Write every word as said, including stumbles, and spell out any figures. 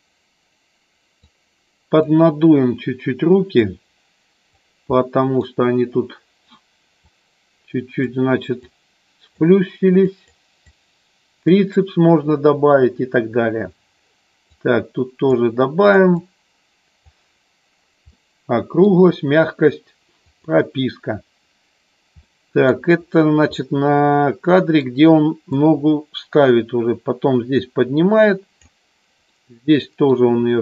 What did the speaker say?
Поднадуем чуть-чуть руки, потому что они тут чуть-чуть, значит, сплющились. Трицепс можно добавить и так далее. Так, тут тоже добавим. Округлость, мягкость, прописка. Так, это значит на кадре, где он ногу ставит уже. Потом здесь поднимает. Здесь тоже он ее